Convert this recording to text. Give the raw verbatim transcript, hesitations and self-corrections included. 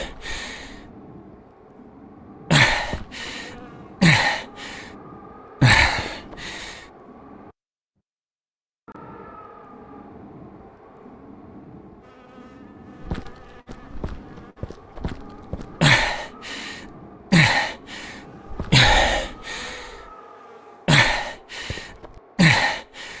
(no speech)